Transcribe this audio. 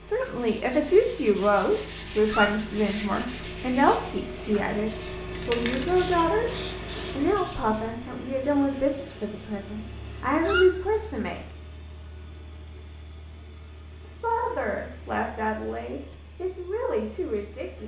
Certainly, if it suits you, Rose, replied Mr. Dinsmore. And Elsie, he added, will you go, daughter? No, Papa, we are done with business for the present. I have a request to make. Father, laughed Adelaide, it's really too ridiculous.